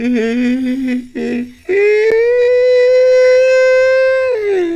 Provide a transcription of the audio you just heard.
(no speech)